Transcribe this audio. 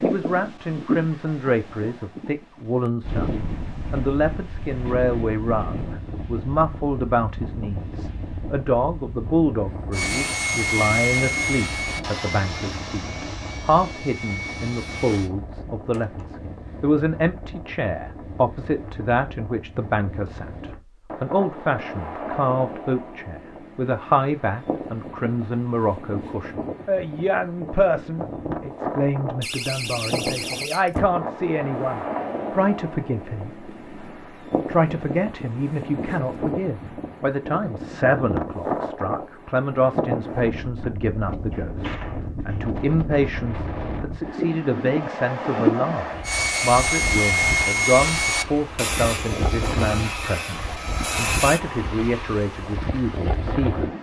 He was wrapped in crimson draperies of thick woolen stuff, and the leopard-skin railway rug was muffled about his knees. A dog of the bulldog breed was lying asleep at the banker's feet, half hidden in the folds of the leopard-skin. There was an empty chair opposite to that in which the banker sat, an old-fashioned carved oak chair, with a high back and crimson Morocco cushion. "A young person," exclaimed Mr. Dunbar impatiently. "I can't see anyone." "Try to forgive him. Try to forget him, even if you cannot forgive." By the time 7 o'clock struck, Clement Austin's patience had given up the ghost, and to impatience had succeeded a vague sense of alarm. Margaret Wilmot had gone to force herself into this man's presence, in spite of his reiterated refusal to see her.